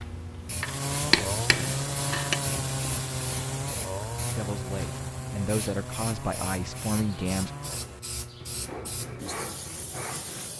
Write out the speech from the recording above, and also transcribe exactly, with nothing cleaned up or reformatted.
Devil's Lake, and those that are caused by ice forming dams.